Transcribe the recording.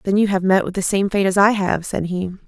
"Then you have met with the same fate as I have," said he.